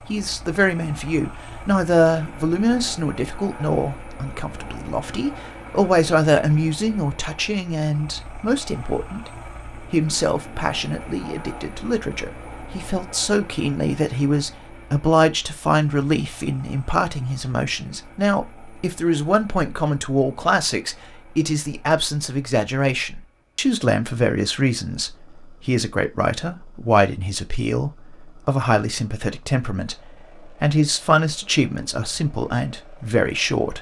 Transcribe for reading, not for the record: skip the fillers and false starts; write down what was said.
He's the very man for you. Neither voluminous, nor difficult, nor uncomfortably lofty. Always either amusing or touching, and, most important, himself passionately addicted to literature. He felt so keenly that he was obliged to find relief in imparting his emotions. Now, if there is one point common to all classics, it is the absence of exaggeration. Choose Lamb for various reasons. He is a great writer, wide in his appeal, of a highly sympathetic temperament, and his finest achievements are simple and very short.